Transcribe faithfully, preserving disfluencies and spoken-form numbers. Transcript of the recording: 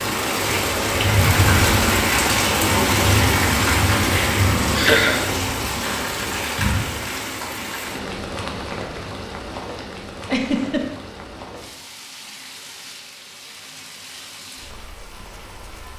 (no speech)